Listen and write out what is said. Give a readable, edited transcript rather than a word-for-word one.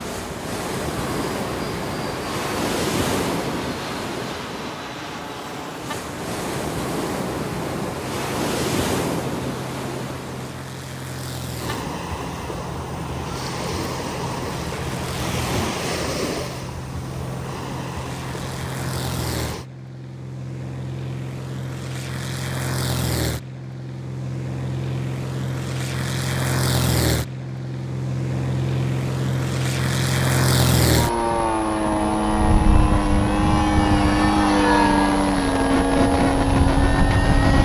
(no speech)